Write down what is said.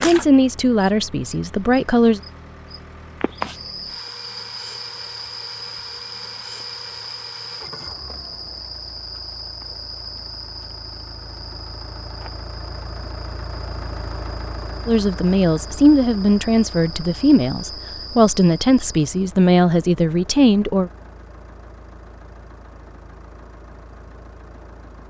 Hence, in these two latter species, the bright colors of the males seem to have been transferred to the females, whilst in the 10th species the male has either retained or